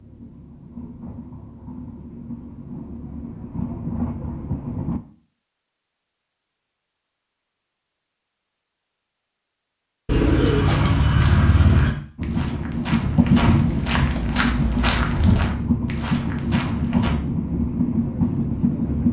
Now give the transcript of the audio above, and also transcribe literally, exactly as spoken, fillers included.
(no speech)